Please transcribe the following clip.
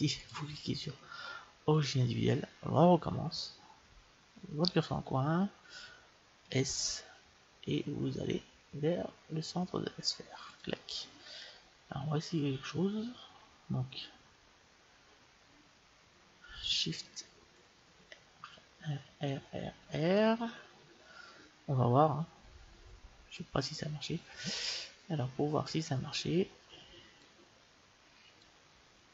Si vous cliquez sur origine individuelle, on recommence. Votre curseur en coin S et vous allez vers le centre de la sphère. Clac. Alors on va essayer quelque chose. Donc Shift R. On va voir. Hein. Je sais pas si ça a marché. Alors pour voir si ça a marché,